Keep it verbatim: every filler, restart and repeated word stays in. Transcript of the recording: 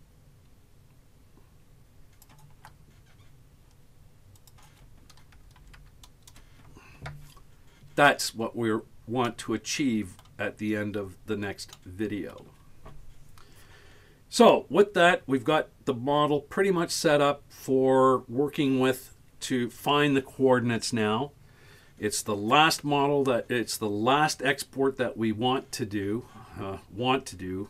That's what we want to achieve at the end of the next video. So with that, we've got the model pretty much set up for working with to find the coordinates now. It's the last model that it's the last export that we want to do, uh, want to do.